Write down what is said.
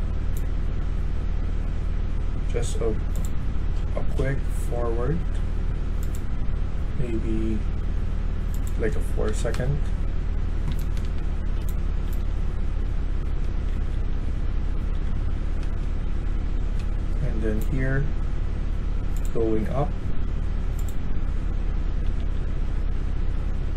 Just a quick forward, maybe like a 4-second. And then here, going up.